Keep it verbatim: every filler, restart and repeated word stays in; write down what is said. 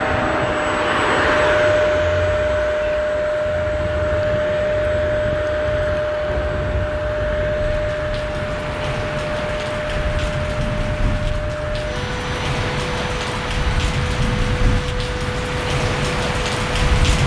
(no speech)